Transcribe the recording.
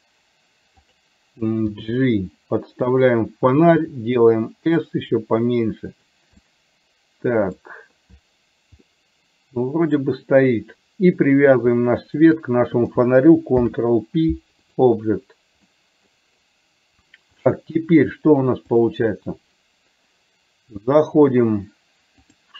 G. Подставляем фонарь, делаем S еще поменьше. Так. Ну, вроде бы стоит. И привязываем наш свет к нашему фонарю. Ctrl-P, Object. Так, теперь что у нас получается? Заходим в